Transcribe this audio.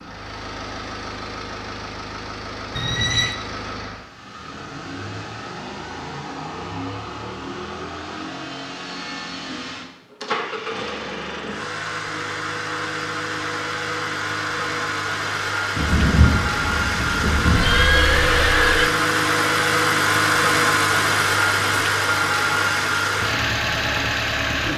(no speech)